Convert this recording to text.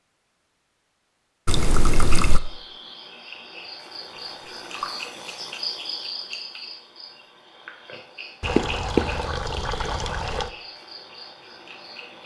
(no speech)